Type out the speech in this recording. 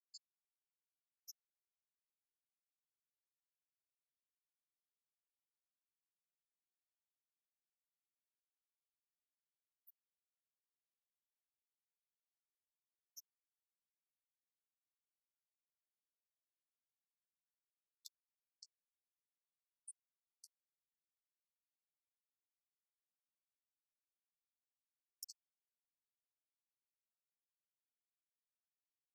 (no speech)